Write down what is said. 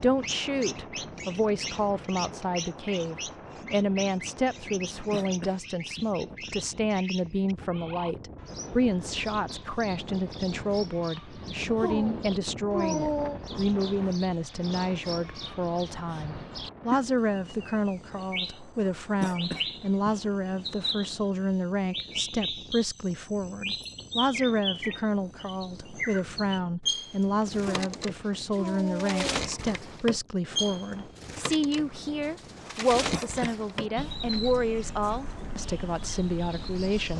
"Don't shoot!" a voice called from outside the cave, and a man stepped through the swirling dust and smoke to stand in the beam from the light. Brian's shots crashed into the control board, shorting and destroying it, removing the menace to Nyjord for all time. "Lazarev," the colonel called with a frown, and Lazarev, the first soldier in the rank, stepped briskly forward. "Lazarev," the colonel called with a frown, and Lazarev, the first soldier in the rank, stepped briskly forward. "See you here, Wolf, the son of Ovida, and warriors all." Let's talk about symbiotic relation.